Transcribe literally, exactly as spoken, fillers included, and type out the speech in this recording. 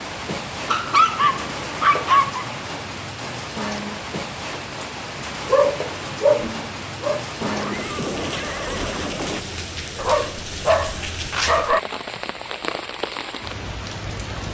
(no speech)